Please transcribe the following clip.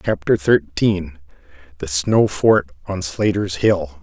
Chapter 13. The Snow Fort on Slater's Hill.